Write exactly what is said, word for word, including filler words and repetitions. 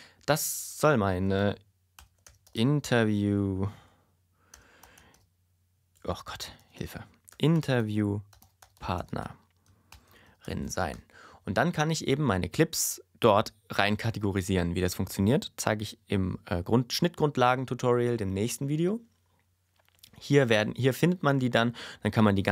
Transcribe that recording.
Das soll meine Interview... Oh Gott, Hilfe. Interviewpartnerin sein. Und dann kann ich eben meine Clips dort rein kategorisieren. Wie das funktioniert, zeige ich im äh, Grund Schnittgrundlagen-Tutorial, dem nächsten Video. Hier, werden, hier findet man die dann, dann kann man die